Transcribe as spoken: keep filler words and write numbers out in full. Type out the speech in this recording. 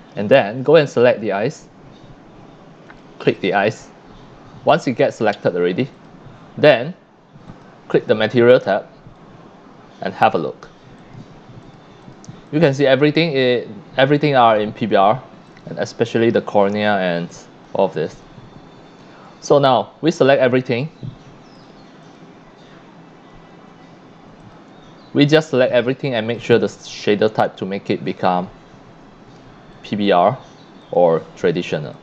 And then go and select the eyes. Click the eyes. Once you get selected already, then click the material tab and have a look. You can see everything is, everything are in P B R, and especially the cornea and all of this. So now we select everything. We just select everything and make sure the shader type to make it become P B R or traditional.